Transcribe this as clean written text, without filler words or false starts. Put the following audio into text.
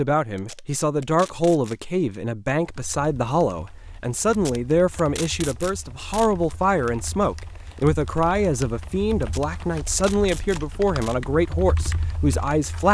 About him, he saw the dark hole of a cave in a bank beside the hollow, and suddenly therefrom issued a burst of horrible fire and smoke, and with a cry as of a fiend, a black knight suddenly appeared before him on a great horse, whose eyes flashed